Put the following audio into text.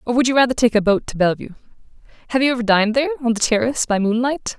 Or would you rather take a boat to Bellevue? Have you ever dined there, on the terrace, by moonlight?